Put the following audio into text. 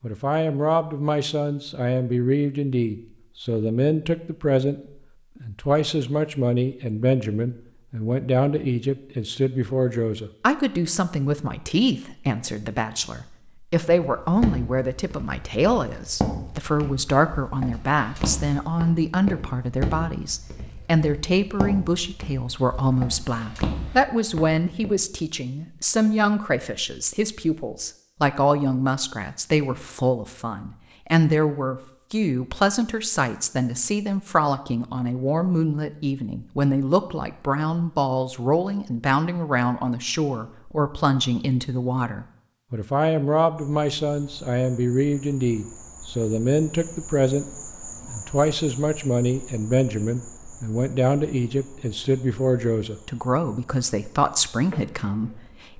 But if I am robbed of my sons, I am bereaved indeed." So the men took the present and twice as much money and Benjamin, and went down to Egypt and stood before Joseph. "I could do something with my teeth," answered the bachelor, "if they were only where the tip of my tail is." The fur was darker on their backs than on the under part of their bodies, and their tapering bushy tails were almost black. That was when he was teaching some young crayfishes, his pupils. Like all young muskrats, they were full of fun, and there were few pleasanter sights than to see them frolicking on a warm moonlit evening, when they looked like brown balls rolling and bounding around on the shore or plunging into the water. "But if I am robbed of my sons, I am bereaved indeed." So the men took the present and twice as much money and Benjamin, and went down to Egypt and stood before Joseph. To grow because they thought spring had come,